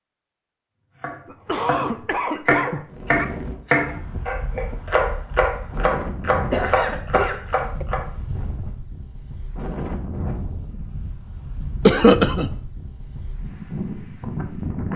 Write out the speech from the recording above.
(no speech)